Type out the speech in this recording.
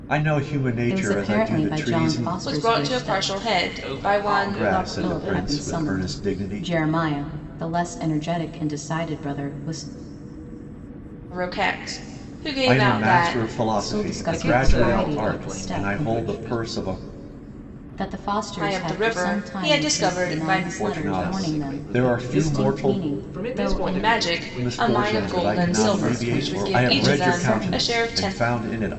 I know human nature as I do the trees and was brought to a partial head by one grass and the prince with earnest dignity. Jeremiah, the less energetic and decided brother, was Roquette, who gave out that I am a master of philosophy, a graduate of arts, and I hold the purse of a that the Fosters had for some time he had discovered by Fortunatus. There are few mortal in magic, a mine of gold and silver, which would give each of them a share of 10. Found in it